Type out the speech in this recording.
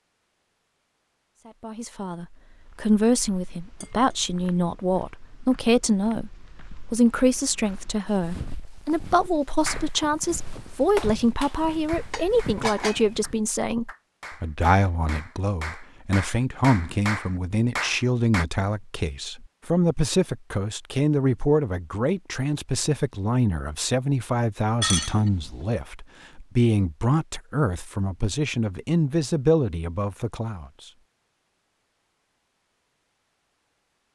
Sat by his father, conversing with him about she knew not what, nor cared to know, was increase the strength to her, and above all possible chances, avoid letting Papa hear anything like what you have just been saying. A dial on it glowed, and a faint hum came from within its shielding metallic case. From the Pacific coast came the report of a great trans-Pacific liner of 75,000 tons lift, being brought to Earth from a position of invisibility above the clouds.